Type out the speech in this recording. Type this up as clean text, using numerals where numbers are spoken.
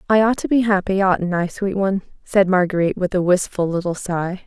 "I ought to be happy, oughtn't I, sweet one?" said Marguerite with a wistful little sigh.